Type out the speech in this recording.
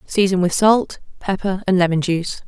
Season with salt, pepper and lemon juice.